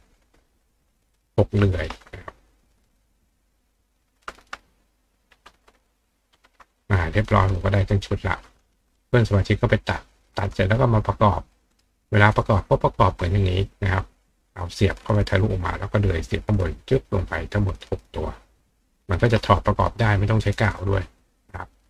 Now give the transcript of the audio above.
ตกเหนื่อยเรียบร้อยผมก็ได้ทั้งชุดละเพื่อนสมาชิกก็ไปตัดเสร็จแล้วก็มาประกอบเวลาประกอบก็ประกอบเหมือนอย่างนี้นะครับเอาเสียบเข้าไปทะลุออกมาแล้วก็เลยเสียบข้างบนจึ๊บลงไปทั้งหมด6ตัวมันก็จะถอดประกอบได้ไม่ต้องใช้กาวด้วยนะครับ